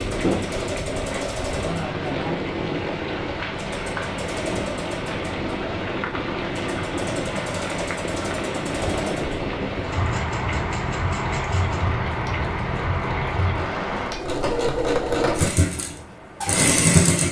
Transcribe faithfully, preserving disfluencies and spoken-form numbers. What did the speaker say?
(no speech)